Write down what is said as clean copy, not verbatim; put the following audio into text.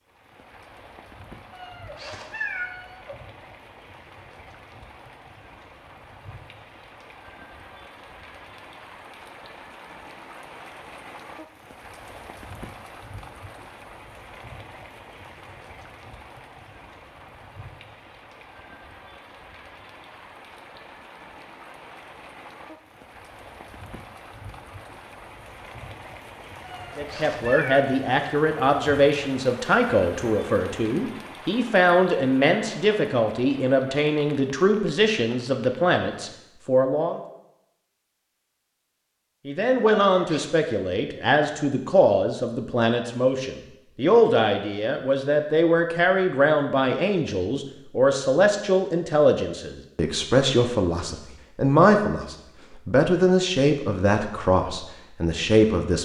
Kepler had the accurate observations of Tycho to refer to, he found immense difficulty in obtaining the true positions of the planets for long. He then went on to speculate as to the cause of the planets' motion. The old idea was that they were carried round by angels or celestial intelligences. Express your philosophy and my philosophy better than the shape of that cross and the shape of this